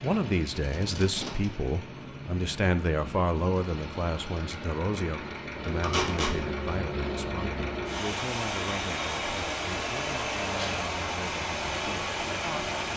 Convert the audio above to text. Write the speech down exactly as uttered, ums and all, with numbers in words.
One of these days, this people understand they are far lower than the class whence Derozio, the man who imitated Byron, is sprung, will turn out a reverent